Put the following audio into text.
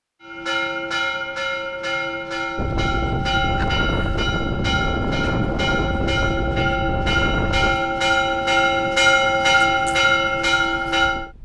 (no speech)